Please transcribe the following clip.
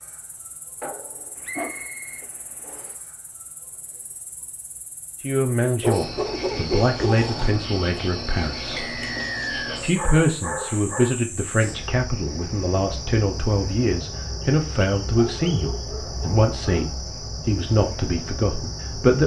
Monsieur Mangin, the black lead pencil maker of Paris. Few persons who have visited the French capital within the last 10 or 12 years can have failed to have seen him, and once seen, he was not to be forgotten. But